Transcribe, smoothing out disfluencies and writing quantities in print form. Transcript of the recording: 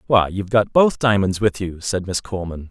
"Why, you've got both diamonds with you," said Miss Coleman.